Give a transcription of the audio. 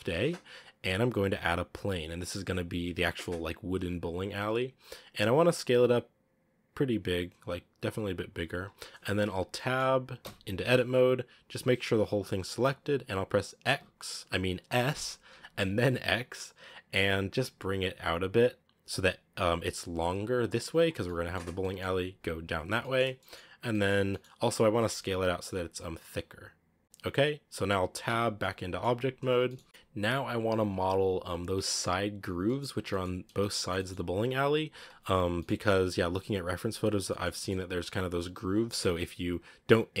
day, and I'm going to add a plane, and this is going to be the actual like wooden bowling alley, and I want to scale it up pretty big, like definitely a bit bigger. And then I'll tab into edit mode, just make sure the whole thing's selected, and I'll press S and then X, and just bring it out a bit so that it's longer this way, because we're going to have the bowling alley go down that way. And then also I want to scale it out so that it's thicker. Okay, so now I'll tab back into object mode. Now I want to model those side grooves which are on both sides of the bowling alley, because yeah, looking at reference photos, I've seen that there's kind of those grooves. So if you don't